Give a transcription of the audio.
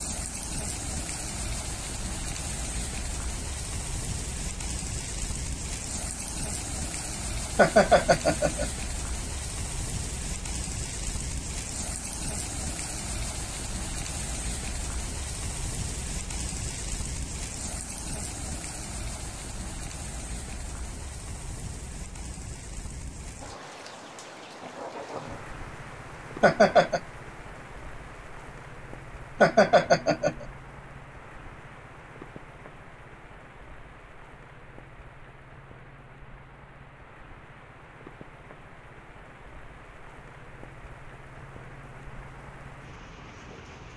(no speech)